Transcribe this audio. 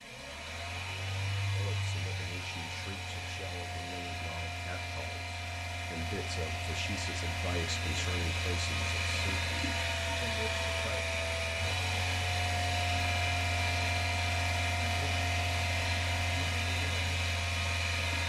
Bullets and the Venetian shrieks of shells and million wild cat calls, and bits of facetious advice concerning places of safety in which to fight.